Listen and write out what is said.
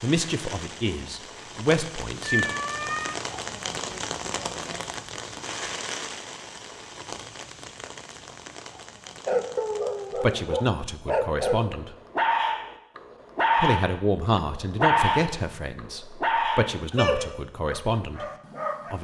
The mischief of it is, West Point seems... But she was not a good correspondent. Polly had a warm heart and did not forget her friends, but she was not a good correspondent.